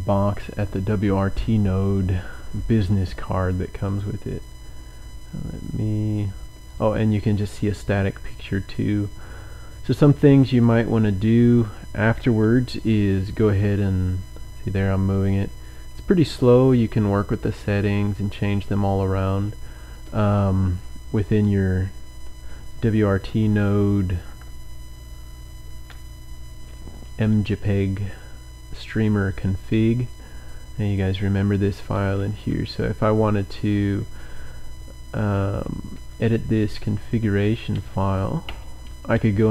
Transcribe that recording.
box at the WRT node business card that comes with it. And you can just see a static picture too. So some things you might want to do afterwards is go ahead and see there, I'm moving it. It's pretty slow. You can work with the settings and change them all around within your WRT node MJPEG streamer config. And you guys remember this file in here. So if I wanted to edit this configuration file, I could go